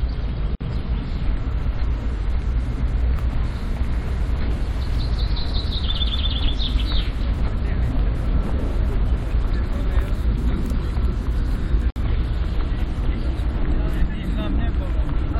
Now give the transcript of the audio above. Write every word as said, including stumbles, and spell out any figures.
(no speech)